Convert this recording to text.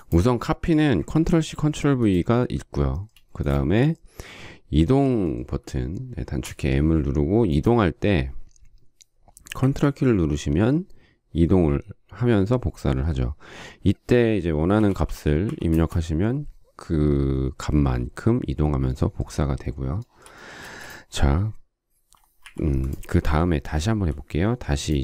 우선 카피는 컨트롤-C, 컨트롤-V가 있고요. 그 다음에 이동 버튼, 단축키 M을 누르고 이동할 때 컨트롤 키를 누르시면 이동을 하면서 복사를 하죠. 이때 이제 원하는 값을 입력하시면 그 값만큼 이동하면서 복사가 되고요. 자, 그 다음에 다시 한번 해볼게요. 다시